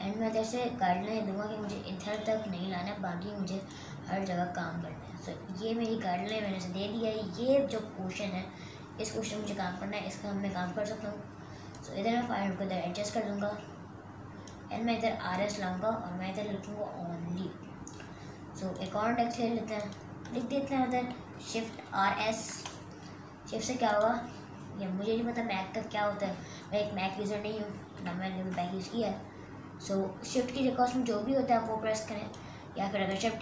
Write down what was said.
And में जैसे guideline दूंगा कि मुझे इधर तक नहीं लाना, बाकी मुझे हर जगह काम करना है। सो ये मेरी गाइडलाइन मैंने से दे दिया है। ये जो क्वेश्चन है, इस क्वेश्चन में मुझे काम करना है, इसका मैं काम कर सकता हूँ। सो इधर मैं 500 को इधर एडजस्ट कर दूँगा एंड मैं इधर RS लाऊंगा और मैं इधर लिखूँगा ओनली। सो एक और टेक्स्ट ले लेते हैं, लिख देते हैं उधर शिफ्ट RS। शिफ्ट से क्या होगा ये मुझे नहीं पता मैक का क्या होता है, मैं एक मैक यूज़र नहीं हूँ, ना मैंने मैक यूज़ किया है। सो शिफ्ट की जगह उसमें जो भी होता है आप वो प्रेस करें, या फिर अगर शिफ्ट